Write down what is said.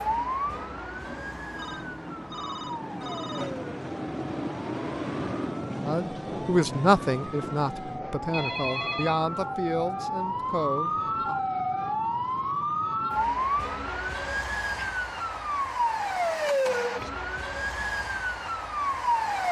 Who is nothing if not botanical, beyond the fields and cove.